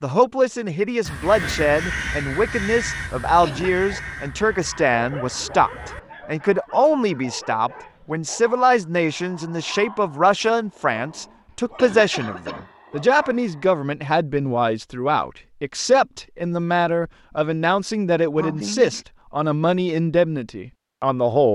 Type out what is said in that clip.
The hopeless and hideous bloodshed and wickedness of Algiers and Turkestan was stopped, and could only be stopped when civilized nations in the shape of Russia and France took possession of them. The Japanese government had been wise throughout, except in the matter of announcing that it would insist on a money indemnity. On the whole,